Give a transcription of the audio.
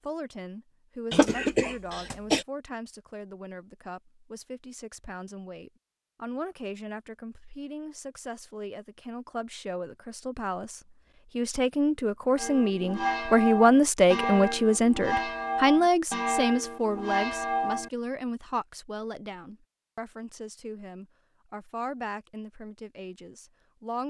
Fullerton, who was a much bigger dog and was 4 times declared the winner of the Cup, was 56 pounds in weight. On one occasion, after competing successfully at the Kennel Club show at the Crystal Palace, he was taken to a coursing meeting where he won the stake in which he was entered. Hind legs, same as forward legs, muscular and with hocks well let down. References to him are far back in the primitive ages. Long